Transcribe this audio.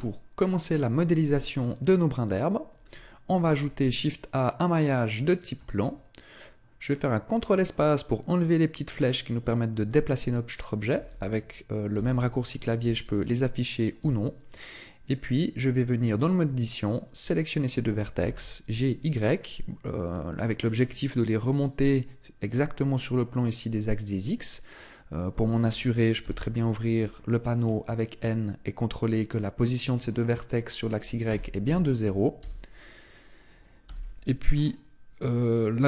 pour commencer la modélisation de nos brins d'herbe. On va ajouter Shift A un maillage de type plan. Je vais faire un CTRL espace pour enlever les petites flèches qui nous permettent de déplacer notre objet. Avec le même raccourci clavier, je peux les afficher ou non. Et puis, je vais venir dans le mode édition, sélectionner ces deux vertex, G, Y, avec l'objectif de les remonter exactement sur le plan ici des axes des X. Pour m'en assurer, je peux très bien ouvrir le panneau avec N et contrôler que la position de ces deux vertex sur l'axe Y est bien de 0. Et puis,